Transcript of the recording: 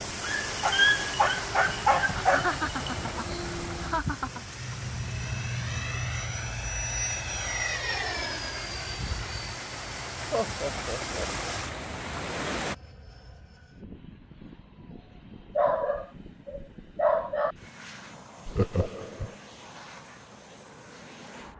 (no speech)